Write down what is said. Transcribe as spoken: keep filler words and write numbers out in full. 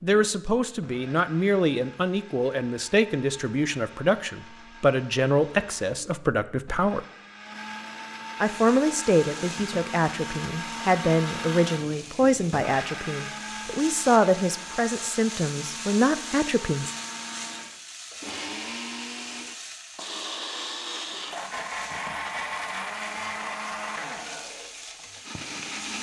There is supposed to be not merely an unequal and mistaken distribution of production, but a general excess of productive power. I formerly stated that he took atropine, had been originally poisoned by atropine, but we saw that his present symptoms were not atropines.